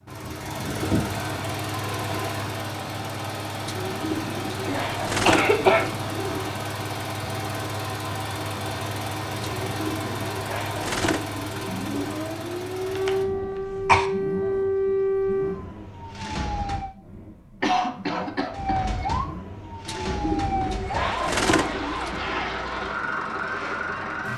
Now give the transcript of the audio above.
(no speech)